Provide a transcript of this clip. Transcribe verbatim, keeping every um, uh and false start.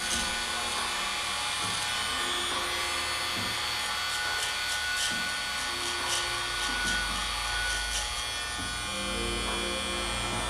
(no speech)